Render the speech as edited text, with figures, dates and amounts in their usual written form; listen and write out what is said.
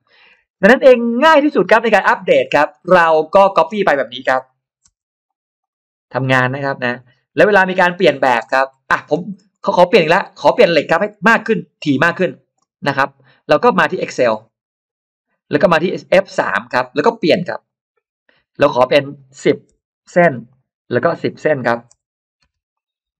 ดังนั้นเองง่ายที่สุดครับในการอัปเดตครับเราก็ copy ไปแบบนี้ครับทำงานนะครับนะแล้วเวลามีการเปลี่ยนแบบครับผมขอเปลี่ยนอีกแล้วขอเปลี่ยนเหล็กครับให้มากขึ้นถี่มากขึ้นนะครับเราก็มาที่ Excel แล้วก็มาที่ F3 ครับแล้วก็เปลี่ยนครับเราขอเป็น10เส้นแล้วก็10เส้นครับ